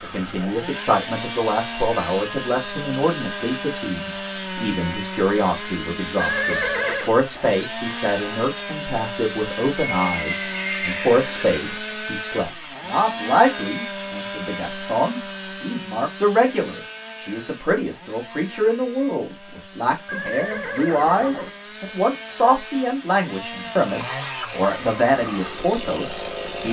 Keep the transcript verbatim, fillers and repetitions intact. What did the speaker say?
The continuous excitement of the last twelve hours had left him inordinately fatigued. Even his curiosity was exhausted. For a space he sat inert and passive with open eyes, and for a space he slept. "Not likely," answered the Gascon. "These marks are regular. She is the prettiest little creature in the world, with flaxen hair, blue eyes, at once saucy and languishing. From it, or the vanity of Porthos,